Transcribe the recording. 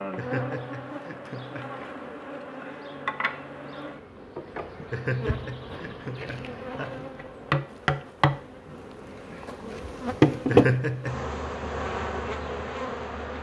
(no speech)